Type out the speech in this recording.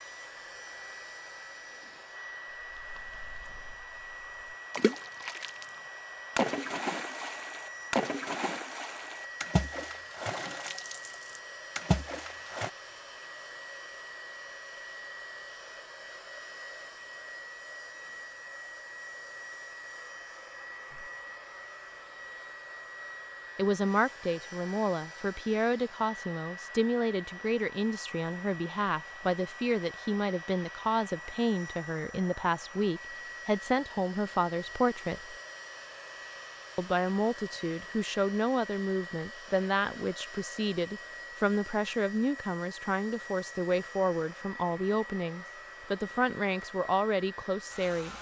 It was a marked day to Romola, for Piero di Cosimo, stimulated to greater industry on her behalf by the fear that he might have been the cause of pain to her in the past week, had sent home her father's portrait. By a multitude who showed no other movement than that which proceeded from the pressure of newcomers trying to force their way forward from all the openings. But the front ranks were already close serried,